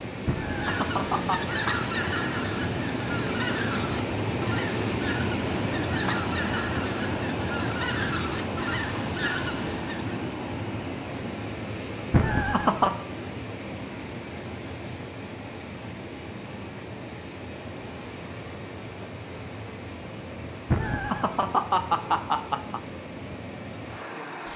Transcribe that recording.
(no speech)